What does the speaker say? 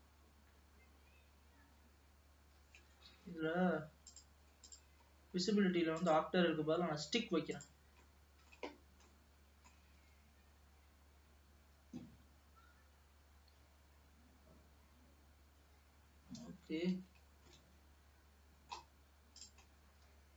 இதுல விசிபிலிட்டில வந்து ஆக்டர் இருக்கு பதிலா நான் ஸ்டிக் வைக்கிறேன். ஓகே